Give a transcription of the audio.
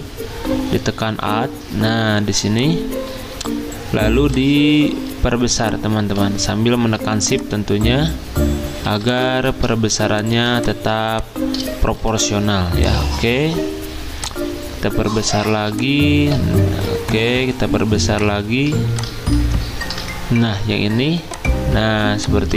ditekan Alt. Nah, di sini lalu diperbesar teman-teman, sambil menekan Shift tentunya agar perbesarannya tetap proporsional ya. Oke, kita perbesar lagi. Oke, kita perbesar lagi. Nah, yang ini, nah seperti